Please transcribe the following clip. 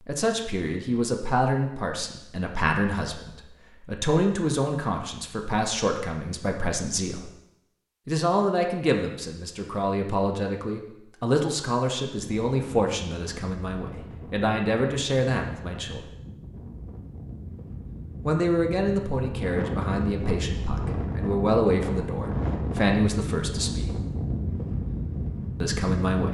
At such period, he was a pattern parson and a pattern husband, atoning to his own conscience for past shortcomings by present zeal. "It is all that I can give them," said Mr. Crawley apologetically. "A little scholarship is the only fortune that has come in my way, and I endeavor to share that with my children." When they were again in the pony carriage behind the impatient Puck, and were well away from the door, Fanny was the first to speak. "That has come in my way,"